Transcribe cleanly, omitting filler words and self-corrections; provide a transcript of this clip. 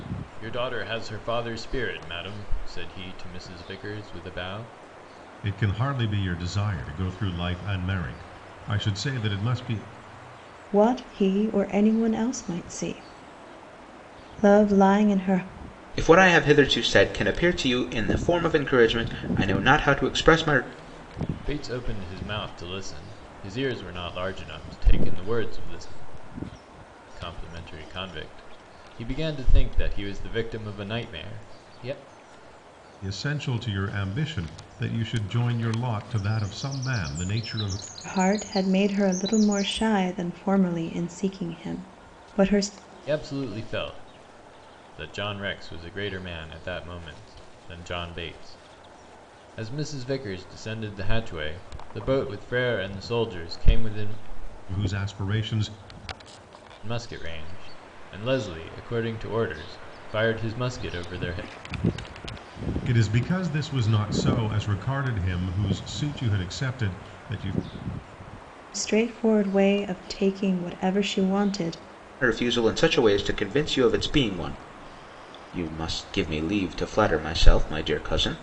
"Your daughter has her father's spirit, madam," said he to Mrs. Vickers with a bow. "It can hardly be your desire to go through life unmarried. I should say that it must be what he or anyone else might see. Love lying in her. If what I have hitherto said can appear to you in the form of encouragement, I know not how to express my... Bates opened his mouth to listen. His ears were not large enough to take in the words of this complimentary convict. He began to think that he was the victim of a nightmare. Yep. Essential to your ambition that you should join your lot to that of some man, the nature of... Her heart had made her a little more shy than formerly in seeking him. But her... He absolutely felt that John Rex was a greater man at that moment than John Bates. As Mrs. Vickers descended the hatchway, the boat with Frere and the soldiers came within whose aspirations musket range, and Leslie, according to orders, fired his musket over their heads. It is because this was not so as regarded him whose suit you had accepted that you... Straightforward way of taking whatever she wanted. Her refusal in such a way as to convince you of its being one. You must give me leave to flatter myself, my dear cousin,